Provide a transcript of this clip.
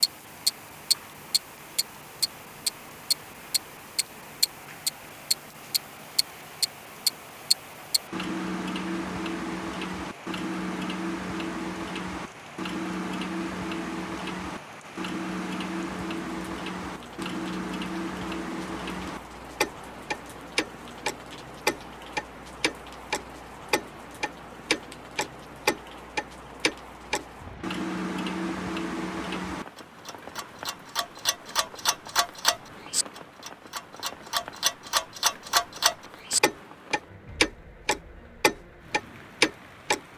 (no speech)